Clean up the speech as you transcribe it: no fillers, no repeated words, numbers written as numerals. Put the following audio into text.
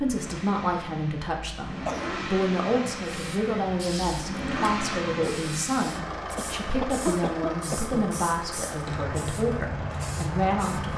Princess did not like having to touch them, but when the old snake wriggled out of the nest and clasped over the inside, she picked up the young ones and put them in a basket as the bird had told her, and ran off to